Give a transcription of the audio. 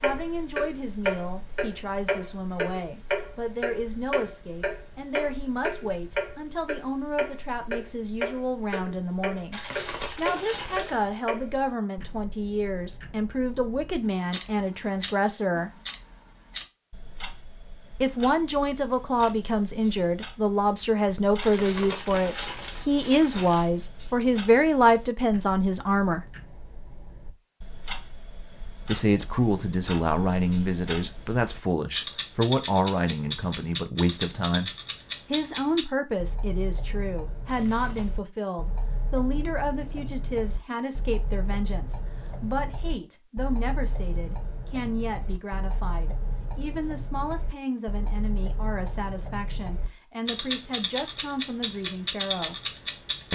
Having enjoyed his meal, he tries to swim away, but there is no escape, and there he must wait until the owner of the trap makes his usual round in the morning. Now this Pekka held the government 20 years, and proved a wicked man and a transgressor. If one joint of a claw becomes injured, the lobster has no further use for it. He is wise, for his very life depends on his armor. They say it's cruel to disallow riding in visitors, but that's foolish, for what are riding in company but waste of time? His own purpose, it is true, had not been fulfilled. The leader of the fugitives had escaped their vengeance, but hate, though never sated, can yet be gratified. Even the smallest pangs of an enemy are a satisfaction, and the priest had just come from the grieving Pharaoh.